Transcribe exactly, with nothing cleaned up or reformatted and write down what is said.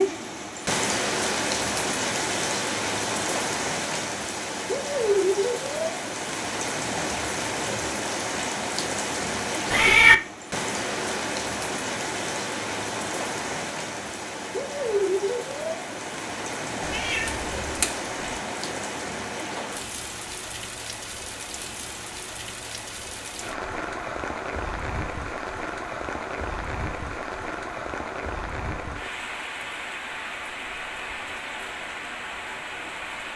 (no speech)